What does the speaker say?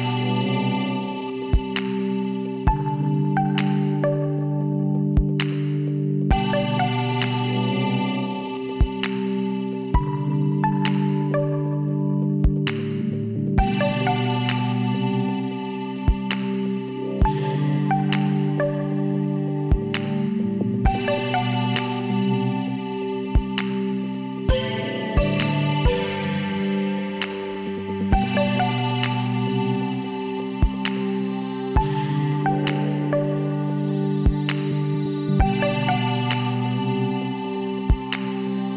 (no speech)